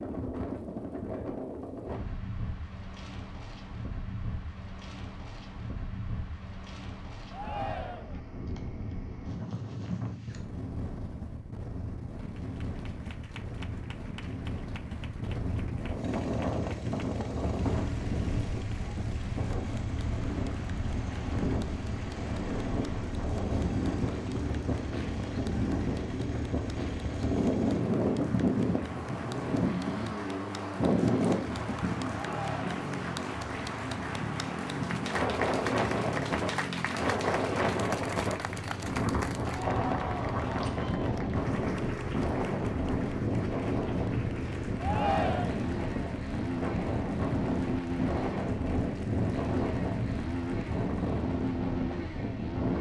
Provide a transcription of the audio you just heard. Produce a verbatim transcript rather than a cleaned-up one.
(no speech)